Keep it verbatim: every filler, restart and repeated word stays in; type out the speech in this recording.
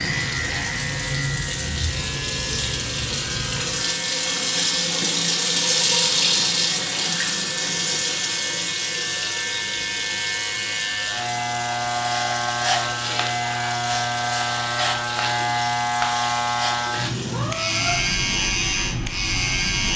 (no speech)